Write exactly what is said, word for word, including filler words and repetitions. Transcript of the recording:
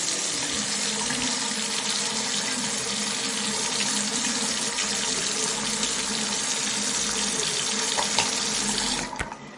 (no speech)